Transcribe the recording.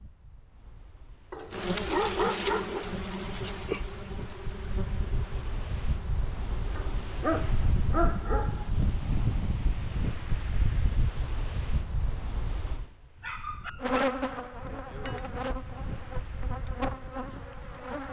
(no speech)